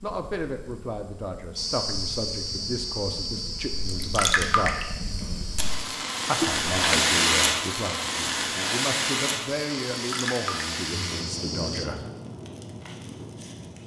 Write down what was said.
Not a Benedict, replied the Dodger, stuffing the subject with discourse as Mr. Chittenden was about to reply. Now, dear, replied the King, you must get up very early in the morning to get Mr. Dodger.